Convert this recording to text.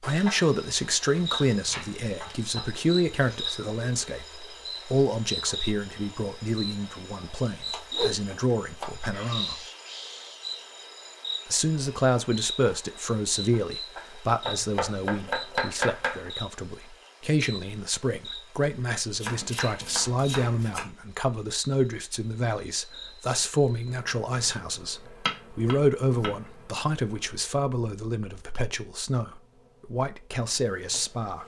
I am sure that this extreme clearness of the air gives a peculiar character to the landscape, all objects appearing to be brought nearly into one plane, as in a drawing or panorama. As soon as the clouds were dispersed it froze severely, but as there was no wind, we slept very comfortably. Occasionally in the spring, great masses of this detritus slide down the mountain and cover the snowdrifts in the valleys, thus forming natural ice houses. We rode over one, the height of which was far below the limit of perpetual snow, white calcareous spar,